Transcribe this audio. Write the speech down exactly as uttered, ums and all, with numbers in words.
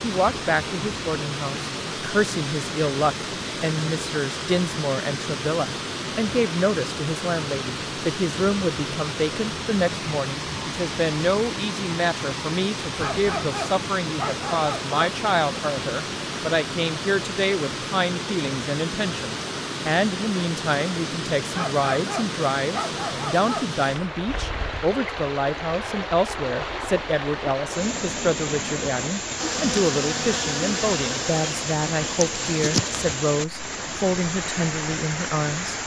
He walked back to his boarding house, cursing his ill luck and Messrs Dinsmore and Travilla, and gave notice to his landlady that his room would become vacant the next morning. It has been no easy matter for me to forgive the suffering you have caused my child, Arthur, but I came here today with kind feelings and intentions. And in the meantime, we can take some rides and drives down to Diamond Beach, over to the lighthouse and elsewhere, said Edward Ellison, his brother Richard adding, and do a little fishing and boating. That is that, I hope, dear, said Rose, folding her tenderly in her arms.